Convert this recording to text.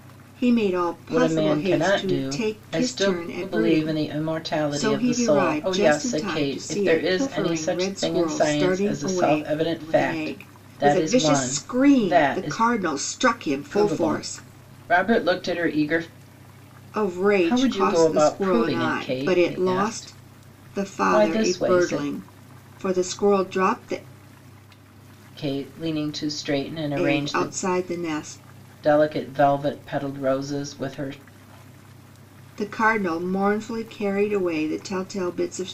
He made all possible haste to take his turn at believe in the immortality of the soul. Oh yes, said Kate, if there is any such thing in science as a self-evident fact, that is one. With a vicious scream, the cardinal struck him full force. Robert looked at her eager. Of rage How would you go about proving it, Kate? But it lost the father a birdling, for the squirrel dropped the Kate, leaning to straighten and arrange outside the nest. Delicate velvet-petaled roses with her. The cardinal mournfully carried away the telltale bits of